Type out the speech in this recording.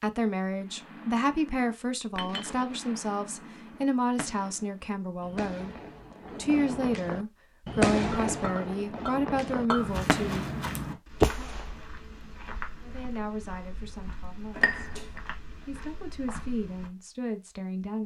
At their marriage, the happy pair first of all established themselves in a modest house near Camberwell Road. 2 years later, growing prosperity brought about the removal to where they had now resided for some 12 months. He stumbled to his feet and stood staring down